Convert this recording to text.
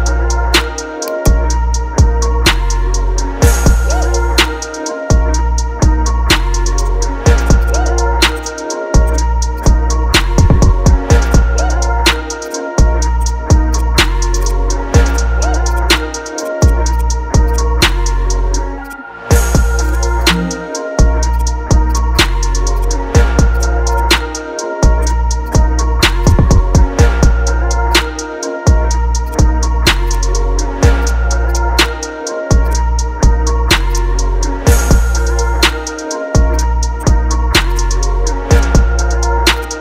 (no speech)